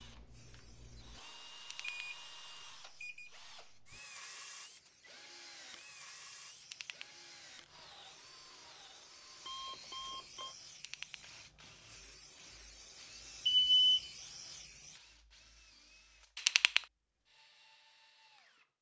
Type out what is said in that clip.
(no speech)